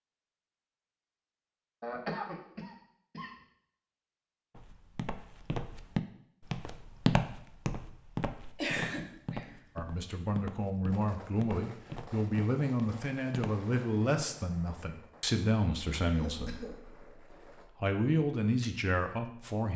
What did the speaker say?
Mr. Bundercombe remarked gloomily. "You'll be living on the thin edge of a little less than nothing." "Sit down, Mr. Samuelson." I wheeled an easy chair up for